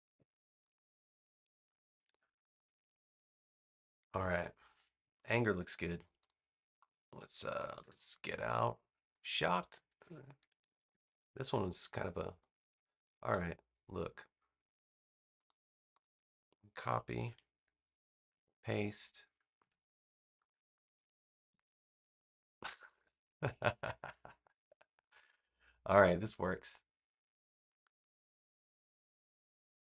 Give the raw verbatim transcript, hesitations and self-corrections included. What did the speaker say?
All right. Anger looks good. Let's uh let's get out. Shocked. This one was kind of a all right. Look. Copy. Paste. All right, this works.